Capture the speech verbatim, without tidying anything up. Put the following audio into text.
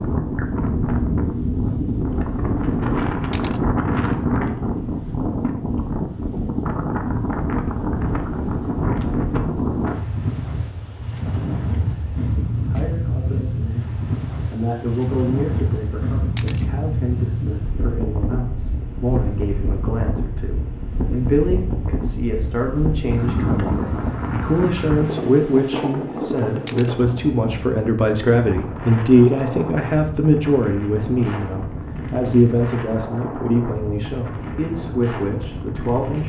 After we'll go near the paper but have him dismissed for anyone else. Mona gave him a glance or two, and Billy could see a startling change come over him. The cool assurance with which she said this was too much for Enderby's gravity. Indeed, I think I have the majority with me now, as the events of last night pretty plainly show. Ease with which the twelve-inch